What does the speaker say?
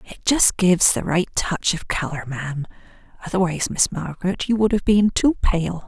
It just gives the right touch of colour, ma'am. Otherwise, Miss Margaret, you would have been too pale.